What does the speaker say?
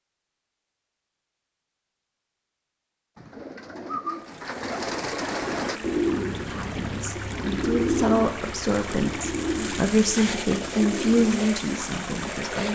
It's through the subtle absorbance of your sympathy and infused into something that is going